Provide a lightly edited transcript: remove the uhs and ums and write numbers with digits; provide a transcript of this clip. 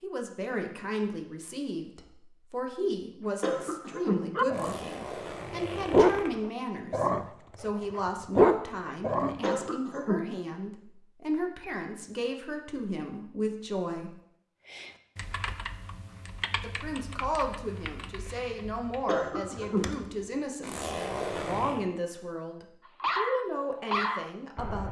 He was very kindly received, for he was extremely good-looking and had charming manners, so he lost no time in asking for her hand, and her parents gave her to him with joy. The prince called to him to say no more, as he had proved his innocence long in this world. Do you know anything about